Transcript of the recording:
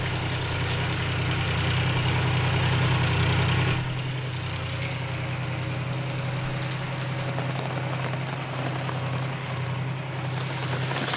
(no speech)